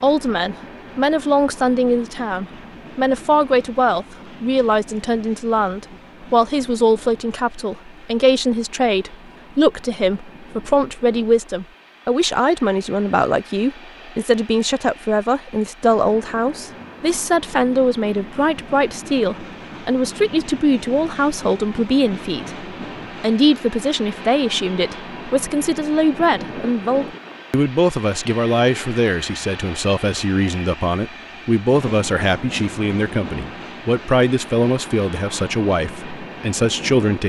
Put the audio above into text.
Older men of long standing in the town, men of far greater wealth, realised and turned into land, while his was all floating capital, engaged in his trade, looked to him for prompt, ready wisdom. I wish I'd money to run about like you, instead of being shut up forever in this dull old house. This sad fender was made of bright steel, and was strictly taboo to all household and plebeian feet. Indeed, the position, if they assumed it, was considered low-bred and vulgar. We would both of us give our lives for theirs, he said to himself as he reasoned upon it. We both of us are happy chiefly in their company. What pride this fellow must feel to have such a wife, and such children to